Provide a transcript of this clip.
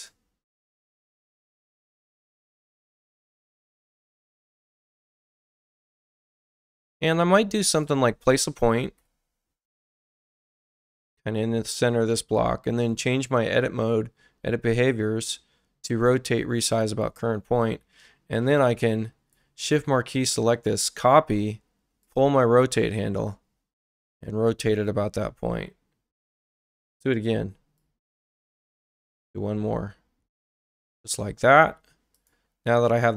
And I might do something like place a point and in the center of this block, and then change my edit mode, edit behaviors, to rotate resize about current point. And then I can shift marquee select this, copy, pull my rotate handle, and rotate it about that point. Do it again. Do one more. Just like that. Now that I have